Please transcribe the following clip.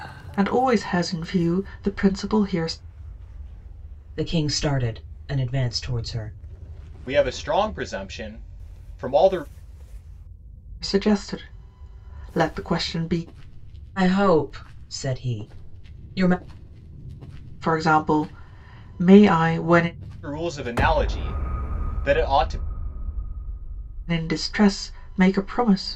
and always has in view the principle here. The king started and advanced towards her. We have a strong presumption from all the suggested. Let the question be. I hope, said he. For example, may I, when in rules of analogy, that it ought to in distress make a promise